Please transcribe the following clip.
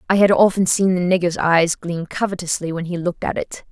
I had often seen the nigger's eyes gleam covetously when he looked at it.